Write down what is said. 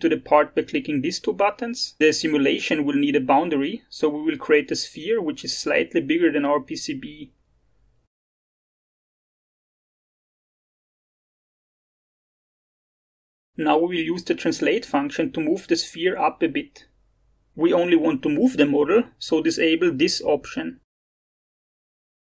to the part by clicking these two buttons. The simulation will need a boundary, so we will create a sphere which is slightly bigger than our PCB. Now we will use the translate function to move the sphere up a bit. We only want to move the model, so disable this option.